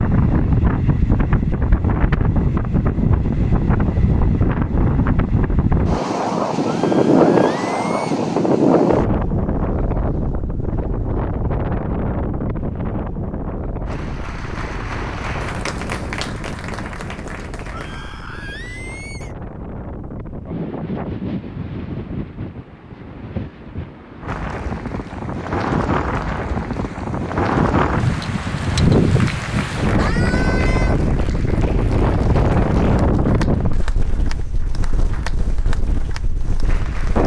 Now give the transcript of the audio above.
(no speech)